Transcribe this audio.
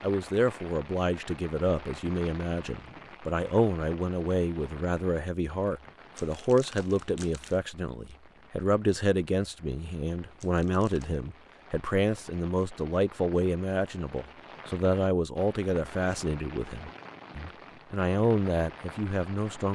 I was therefore obliged to give it up, as you may imagine, but I own I went away with rather a heavy heart, for the horse had looked at me affectionately, had rubbed his head against me, and, when I mounted him, had pranced in the most delightful way imaginable, so that I was altogether fascinated with him. And I own that, if you have no strong